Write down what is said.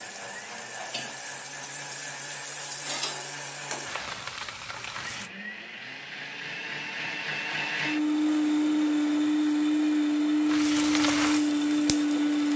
(no speech)